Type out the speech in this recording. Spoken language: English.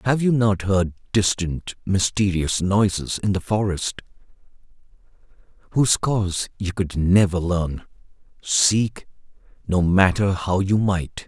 Have you not heard distant, mysterious noises in the forest, whose cause you could never learn, seek, no matter how you might?